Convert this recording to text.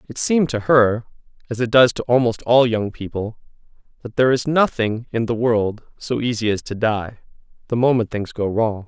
It seemed to her, as it does to almost all young people, that there is nothing in the world so easy as to die, the moment things go wrong.